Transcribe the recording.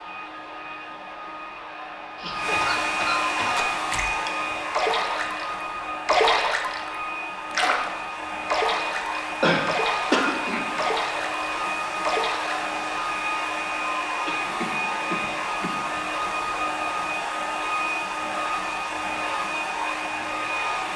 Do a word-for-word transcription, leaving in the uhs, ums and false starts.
(no speech)